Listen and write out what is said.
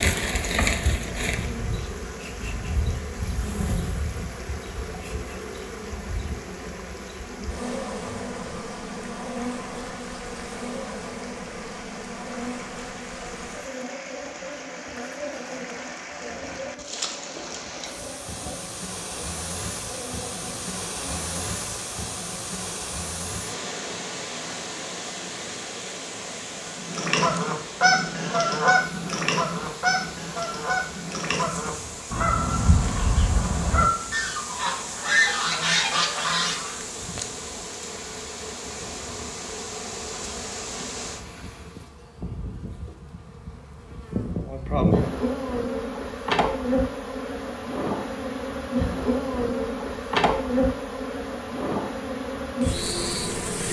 Problem.